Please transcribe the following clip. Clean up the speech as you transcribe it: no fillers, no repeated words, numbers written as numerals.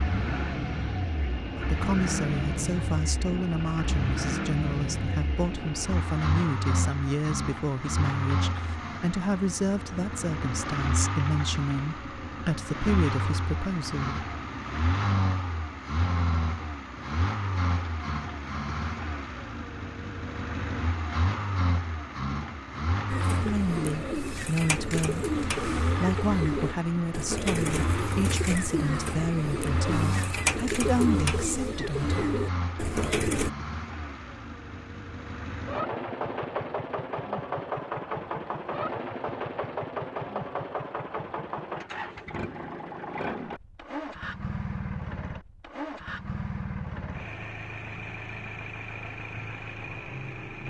The commissary had so far stolen a margin, Mrs. Generalist, to have bought himself an annuity some years before his marriage, and to have reserved that circumstance in mentioning at the period of his proposal. Plainly, know it well, like one who, having read a story, each incident therein contained, I could only accept it unto.